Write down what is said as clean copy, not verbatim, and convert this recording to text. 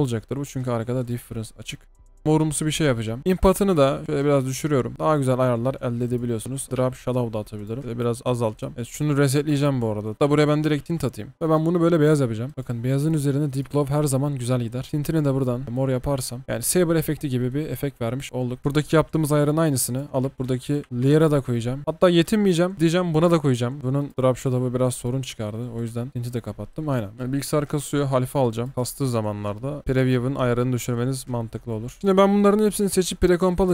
olacaktır bu, çünkü arkada difference açık. Morumsu bir şey yapacağım. Input'ını da şöyle biraz düşürüyorum. Daha güzel ayarlar elde edebiliyorsunuz. Drop shadow da atabilirim. Şöyle biraz azaltacağım. Evet, şunu resetleyeceğim bu arada. Da buraya ben direkt tint atayım. Ve ben bunu böyle beyaz yapacağım. Bakın beyazın üzerine deep glow her zaman güzel gider. Tintini de buradan mor yaparsam, yani saber efekti gibi bir efekt vermiş olduk. Buradaki yaptığımız ayarın aynısını alıp buradaki layer'a da koyacağım. Hatta yetinmeyeceğim. Diyeceğim buna da koyacağım. Bunun drop shadow'u biraz sorun çıkardı. O yüzden tinti de kapattım. Aynen. Yani bilgisayar kasıyor. Halife alacağım. Kastığı zamanlarda preview'ın ayarını düşürmeniz mantıklı olur. Şimdi ben bunların hepsini seçip precomp'la